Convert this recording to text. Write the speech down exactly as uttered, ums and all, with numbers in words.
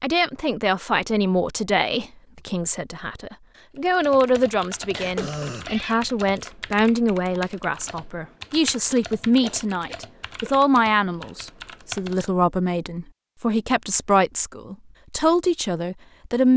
"I don't think they'll fight any more today," the king said to Hatter. "Go and order the drums to begin." And Hatter went, bounding away like a grasshopper. "You shall sleep with me tonight, with all my animals," said the little robber maiden, for he kept a sprite school, told each other that a